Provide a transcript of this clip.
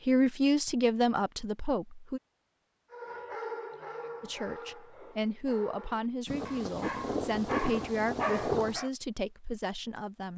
He refused to give them up to the Pope, who the Church, and who, upon his refusal, sent the Patriarch with forces to take possession of them.